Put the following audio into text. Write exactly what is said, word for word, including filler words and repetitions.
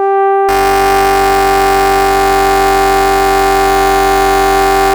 (no speech)